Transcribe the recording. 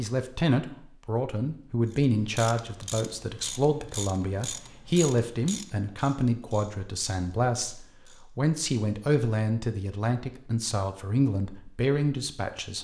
His lieutenant, Broughton, who had been in charge of the boats that explored the Columbia, here left him and accompanied Quadra to San Blas, whence he went overland to the Atlantic and sailed for England, bearing dispatches.